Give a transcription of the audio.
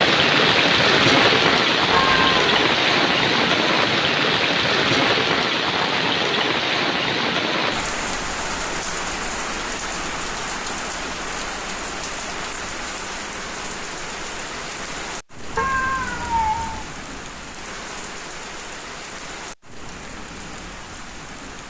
(no speech)